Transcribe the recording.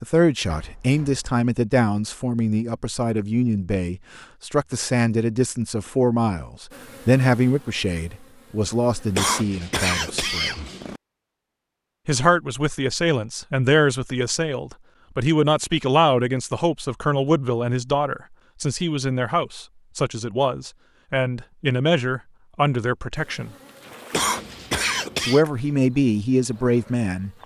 The third shot, aimed this time at the downs forming the upper side of Union Bay, struck the sand at a distance of 4 miles, then having ricocheted, was lost in the sea in a cloud of spray. His heart was with the assailants, and theirs with the assailed, but he would not speak aloud against the hopes of Colonel Woodville and his daughter, since he was in their house, such as it was, and, in a measure, under their protection. Whoever he may be, he is a brave man,